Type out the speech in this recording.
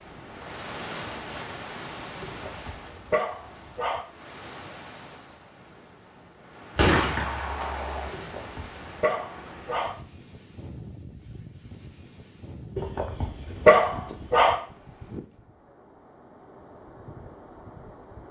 (no speech)